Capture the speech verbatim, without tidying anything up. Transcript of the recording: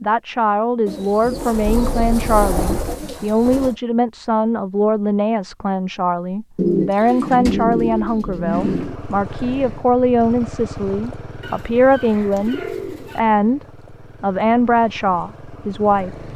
That child is Lord Fermain Clancharlie, the only legitimate son of Lord Linnaeus Clancharlie, Baron Clancharlie and Hunkerville, Marquis of Corleone in Sicily, a peer of England, and of Anne Bradshaw, his wife.